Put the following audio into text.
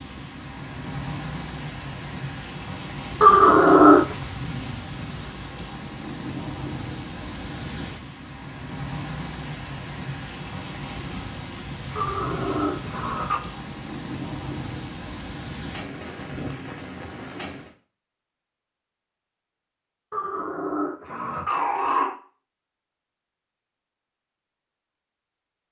(no speech)